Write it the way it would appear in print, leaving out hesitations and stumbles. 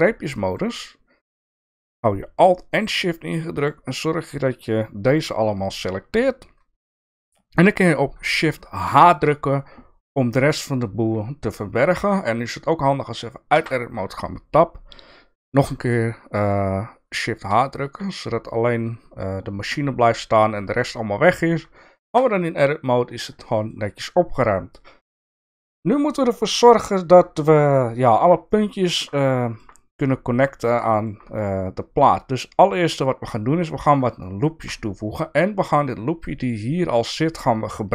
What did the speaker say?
streepjesmodus hou je Alt en Shift ingedrukt en zorg je dat je deze allemaal selecteert. En dan kun je op Shift H drukken om de rest van de boel te verbergen. En nu is het ook handig als je even uit Edit Mode gaat met Tab. Nog een keer Shift H drukken, zodat alleen de machine blijft staan en de rest allemaal weg is. Maar dan in Edit Mode is het gewoon netjes opgeruimd. Nu moeten we ervoor zorgen dat we alle puntjes kunnen connecten aan de plaat. Dus het allereerste wat we gaan doen is we gaan wat loopjes toevoegen. En we gaan dit loopje die hier al zit gaan we gebruiken.